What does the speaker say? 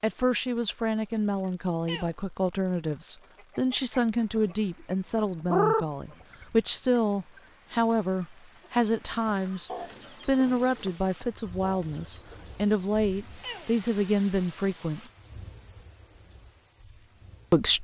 At first she was frantic and melancholy by quick alternatives, then she sunk into a deep and settled melancholy, which still, however, has at times been interrupted by fits of wildness, and of late these have again been frequent.